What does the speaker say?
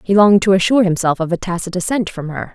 He longed to assure himself of a tacit assent from her.